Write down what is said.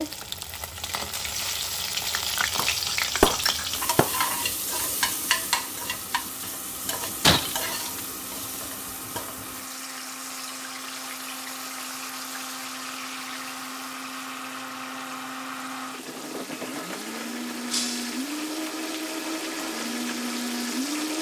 (no speech)